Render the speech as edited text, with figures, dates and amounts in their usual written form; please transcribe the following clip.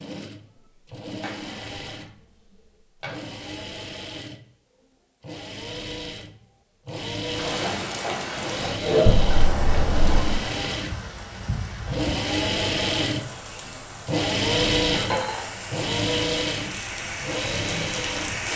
(no speech)